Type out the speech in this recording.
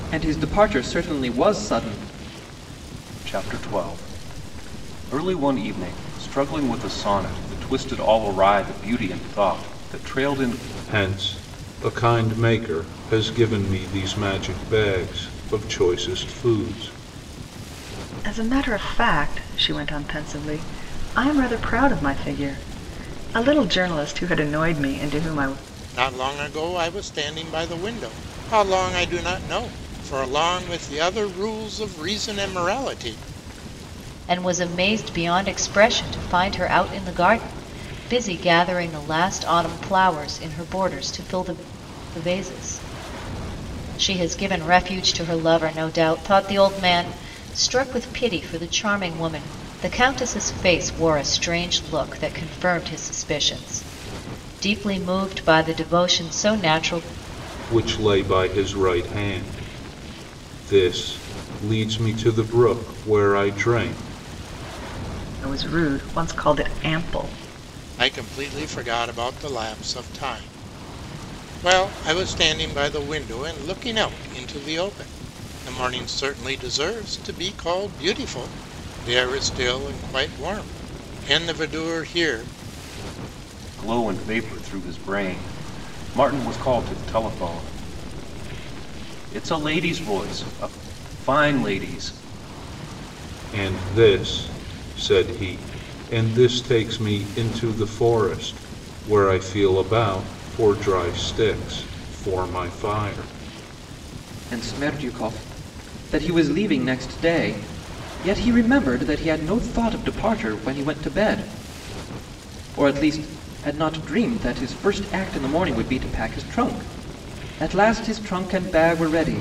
And his departure certainly was sudden. Chapter 12. Early one evening, struggling with a sonnet that twisted all awry the beauty and thought that trailed in. Hence, a kind maker has given me these magic bags of choicest foods. As a matter of fact, she went on pensively, I am rather proud of my figure. A little journalist who had annoyed me and to whom I... Not long ago I was standing by the window. How long I do not know, for along with the other rules of reason and morality. And was amazed beyond expression to find her out in the garden, busy gathering the last autumn flowers in her borders to fill the vases. She has given refuge to her lover, no doubt, thought the old man, struck with pity for the charming woman. The Countess's face wore a strange look that confirmed his suspicions. Deeply moved by the devotion so natural, which lay by his right hand. This leads me to the brook where I drank. I was rude, once called it ample. I completely forgot about the lapse of time. Well, I was standing by the window and looking out into the open. The morning certainly deserves to be called beautiful. The air is still and quite warm, and the verdure here. Glow and vapor through his brain. Martin was called to the telephone. It's a lady's voice, a fine lady's. And this, said he, and this takes me into the forest, where I feel about for dry sticks for my fire. And Smerdukov, that he was leaving next day, yet he remembered that he had no thought of departure when he went to bed. Or at least had not dreamed that his first act in the morning would be to pack his trunk. At last his trunk and bag were ready.